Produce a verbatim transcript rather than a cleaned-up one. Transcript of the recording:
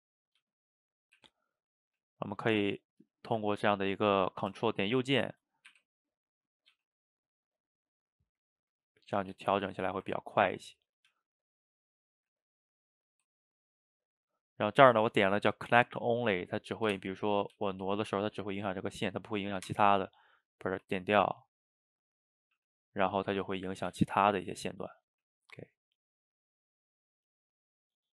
我们可以通过这样的一个 Ctrl 点右键，这样去调整起来会比较快一些。然后这儿呢，我点了叫 Connect Only， 它只会，比如说我挪的时候，它只会影响这个线，它不会影响其他的，把它点掉，然后它就会影响其他的一些线段。OK。